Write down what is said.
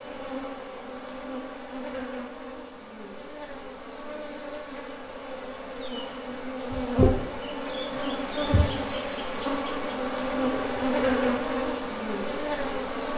(no speech)